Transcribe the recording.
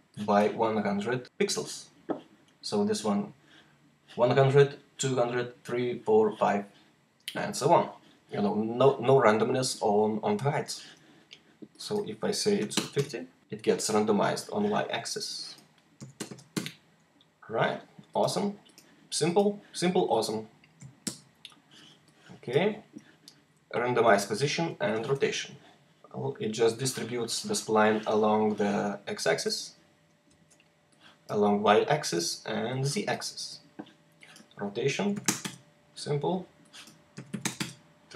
by 100 pixels. So this one 100, 200, 3, 4, 5, and so on. You know, no randomness on the heights. So if I say it's 50, it gets randomized on y-axis. Right, awesome. Simple, awesome. Okay, randomize position and rotation. Well, it just distributes the spline along the x-axis, along y-axis and z-axis. Rotation, simple.